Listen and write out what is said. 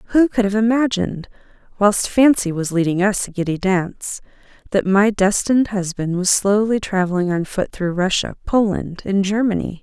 Who could have imagined, whilst fancy was leading us a giddy dance, that my destined husband was slowly traveling on foot through Russia, Poland, and Germany?